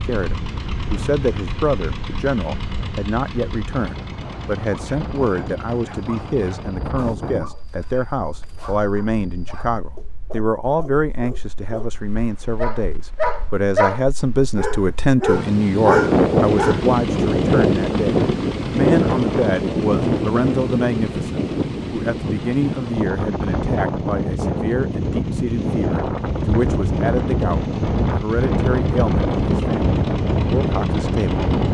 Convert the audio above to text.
Sheridan, who said that his brother, the general, had not yet returned, but had sent word that I was to be his and the colonel's guest at their house while I remained in Chicago. They were all very anxious to have us remain several days, but as I had some business to attend to in New York, I was obliged to return that day. The man on the bed was Lorenzo the Magnificent, who at the beginning of the year had been attacked by a severe and deep-seated fever, to which was added the gout, a hereditary ailment in his family. Wilcox's stable.